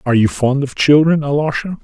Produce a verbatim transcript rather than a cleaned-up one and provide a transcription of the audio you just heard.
Are you fond of children, Alasha?